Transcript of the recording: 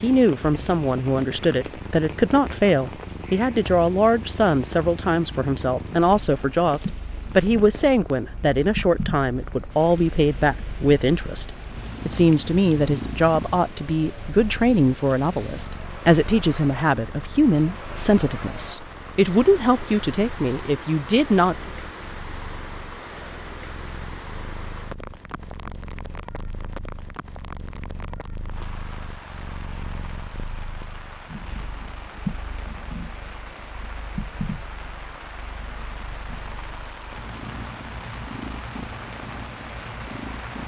He knew from someone who understood it that it could not fail. He had to draw a large sum several times for himself and also for Jost, but he was sanguine that in a short time it would all be paid back with interest. It seems to me that his job ought to be good training for a novelist, as it teaches him a habit of human sensitiveness. It wouldn't help you to take me if you did not...